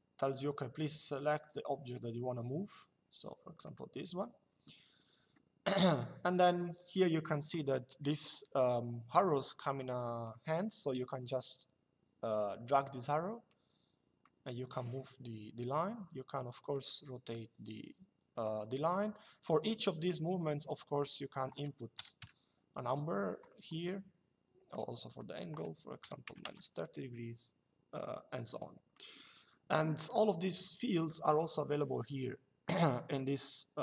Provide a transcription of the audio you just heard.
tells you, okay, please select the object that you want to move. So for example, this one. And then here you can see that these arrows come in hands, so you can just drag this arrow and you can move the line. You can of course rotate the line. For each of these movements, of course, you can input a number here, also for the angle, for example, -30 degrees, and so on. And all of these fields are also available here in this